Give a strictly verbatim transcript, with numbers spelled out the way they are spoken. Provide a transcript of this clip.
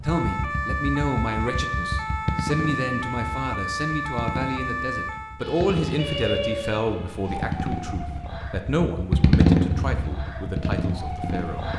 Tell me, let me know my wretchedness. Send me then to my father, send me to our valley in the desert. But all his infidelity fell before the actual truth, that no one was permitted to trifle with the titles of the Pharaoh.